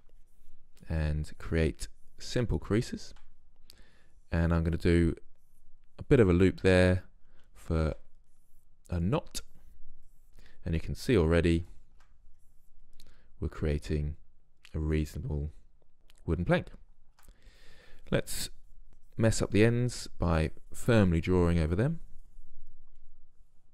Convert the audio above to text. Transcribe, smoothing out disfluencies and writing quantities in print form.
and create simple creases, and I'm going to do a bit of a loop there for a knot, and you can see already we're creating a reasonable wooden plank. Let's mess up the ends by firmly drawing over them.